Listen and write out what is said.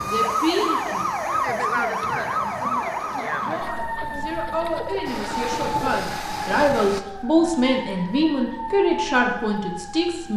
Depuis, our enemies, your short rivals, both men and women, carried sharp-pointed sticks